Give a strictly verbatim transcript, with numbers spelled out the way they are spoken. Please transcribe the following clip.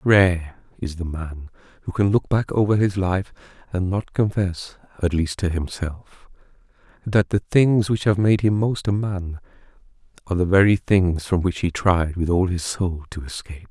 Rare is the man who can look back over his life and not confess, at least to himself, that the things which have made him most a man are the very things from which he tried with all his soul to escape.